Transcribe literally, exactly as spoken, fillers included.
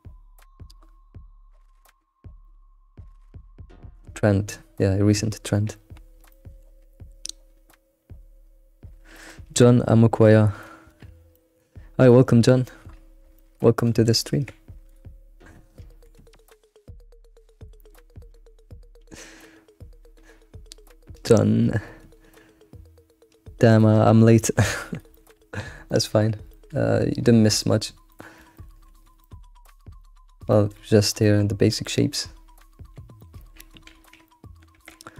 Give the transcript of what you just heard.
trend, yeah, a recent trend. John Amukwaya. Hi, welcome John. Welcome to the stream. John. Damn, uh, I'm late. That's fine. Uh, you didn't miss much. Well, just here in the basic shapes.